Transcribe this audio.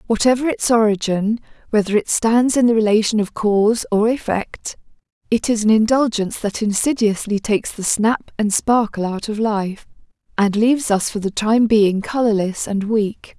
Whatever its origin, whether it stands in the relation of cause or effect, it is an indulgence that insidiously takes the snap and sparkle out of life, and leaves us for the time being colourless and weak.